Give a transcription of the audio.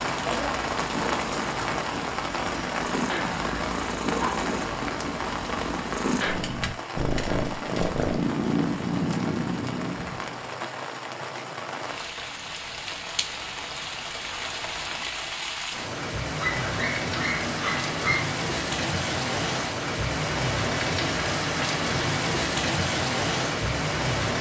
(no speech)